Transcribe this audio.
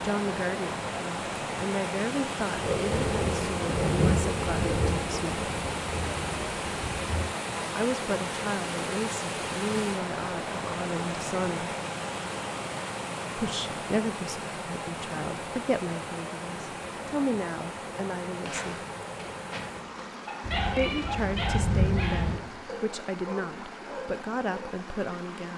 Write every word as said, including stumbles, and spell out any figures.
John the Guardian, and I barely thought that it had a sword unless it got into his mouth. I was but a child and innocent, leaning my eye upon the sun. Hush, never be so frightened, child. Forget my babies. Tell me now, and I will listen. Fate tried to stay in bed, which I did not, but got up and put on a gown.